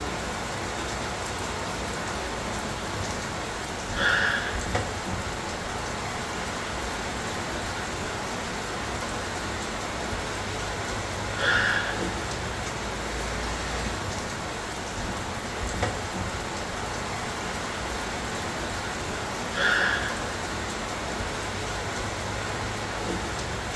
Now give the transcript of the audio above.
(no speech)